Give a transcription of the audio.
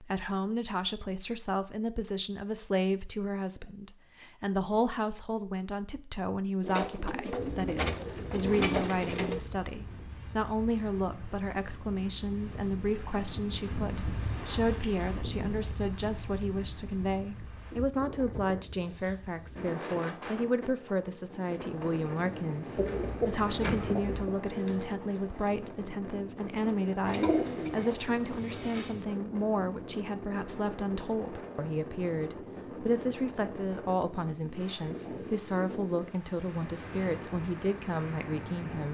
At home Natásha placed herself in the position of a slave to her husband, and the whole household went on tiptoe when he was occupied, that is, was reading or writing in his study. Not only her look, but her exclamations and the brief questions she put showed Pierre that she understood just what he wished to convey. It was not to apply to Jane Fairfax, therefore, that he would prefer the society of William Larkins. Natásha continued to look at him intently with bright, attentive, and animated eyes, as if trying to understand something more which he had perhaps left untold. Or he appeared, but if this reflected at all upon his impatience, his sorrowful look and total want of spirits when he did come might redeem him.